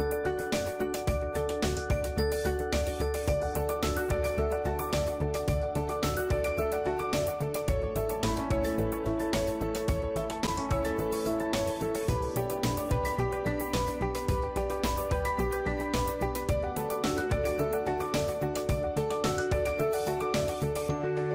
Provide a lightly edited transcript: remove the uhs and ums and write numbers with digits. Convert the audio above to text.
(no speech)